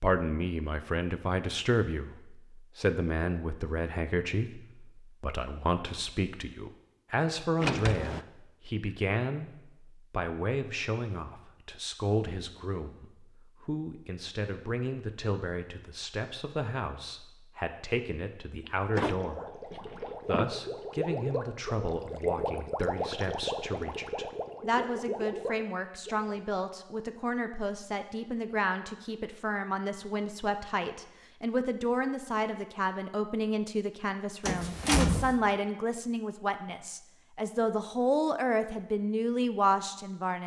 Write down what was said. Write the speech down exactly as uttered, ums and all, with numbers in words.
"Pardon me, my friend, if I disturb you," said the man with the red handkerchief, "but I want to speak to you." As for Andrea, he began, by way of showing off, to scold his groom, who, instead of bringing the tilbury to the steps of the house, had taken it to the outer door, thus giving him the trouble of walking thirty steps to reach it. That was a good framework, strongly built, with a corner post set deep in the ground to keep it firm on this wind-swept height, and with a door in the side of the cabin opening into the canvas room, with sunlight and glistening with wetness, as though the whole earth had been newly washed and varnished.